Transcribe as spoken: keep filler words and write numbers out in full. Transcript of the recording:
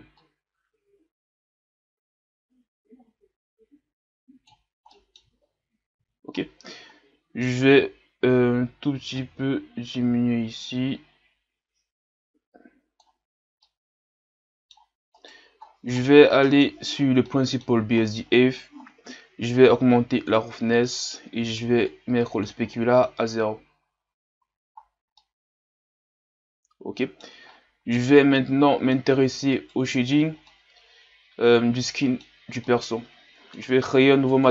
Ok. Je vais euh, tout petit peu diminuer ici. Je vais aller sur le principal B S D F. Je vais augmenter la roughness et je vais mettre le specular à zéro. Ok. Je vais maintenant m'intéresser au shading euh, du skin du perso. Je vais créer un nouveau